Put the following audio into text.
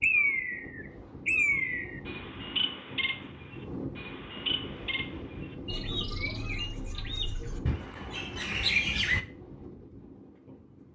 (no speech)